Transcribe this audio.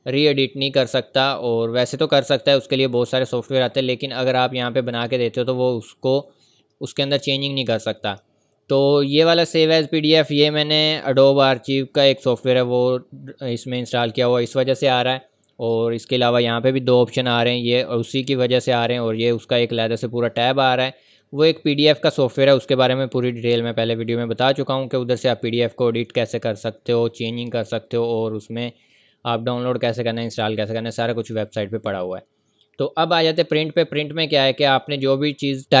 री एडिट नहीं कर सकता, और वैसे तो कर सकता है, उसके लिए बहुत सारे सॉफ्टवेयर आते हैं, लेकिन अगर आप यहाँ पे बना के देते हो तो वो उसके अंदर चेंजिंग नहीं कर सकता। तो ये वाला सेव एज PDF ये मैंने एडोब आर्चिव का एक सॉफ्टवेयर है वो इसमें इंस्टॉल किया हुआ, इस वजह से आ रहा है। और इसके अलावा यहाँ पे भी 2 ऑप्शन आ रहे हैं, ये उसी की वजह से आ रहे हैं, और ये उसका एक अलग से पूरा टैब आ रहा है। वो एक PDF का सॉफ्टवेयर है, उसके बारे में पूरी डिटेल मैं पहले वीडियो में बता चुका हूँ कि उधर से आप PDF को एडिट कैसे कर सकते हो, चेंजिंग कर सकते हो, और उसमें आप डाउनलोड कैसे करना है, इंस्टॉल कैसे करना है, सारा कुछ वेबसाइट पे पड़ा हुआ है। तो अब आ जाते हैं प्रिंट पे। प्रिंट में क्या है कि आपने जो भी चीज़